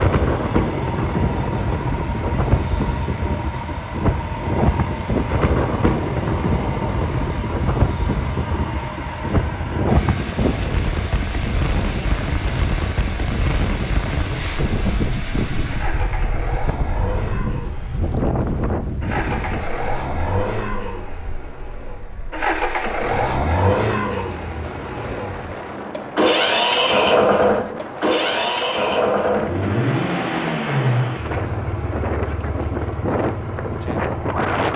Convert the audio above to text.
(no speech)